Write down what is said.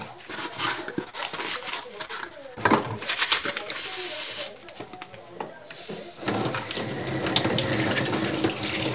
(no speech)